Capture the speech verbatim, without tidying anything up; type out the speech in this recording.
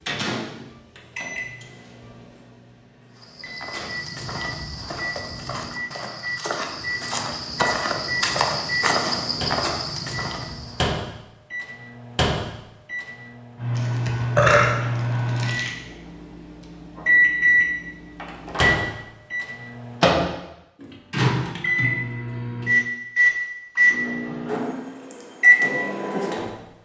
(no speech)